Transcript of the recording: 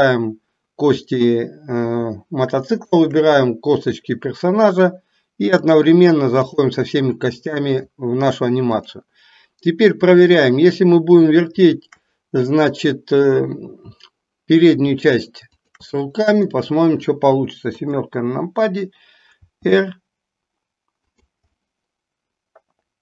кости мотоцикла, выбираем косточки персонажа и одновременно заходим со всеми костями в нашу анимацию. Теперь проверяем, если мы будем вертеть, значит, переднюю часть с руками, посмотрим, что получится. Семерка на нампаде, R.